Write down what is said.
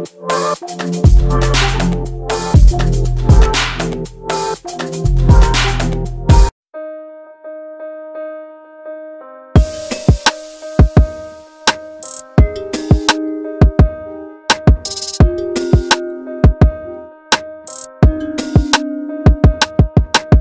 (no speech)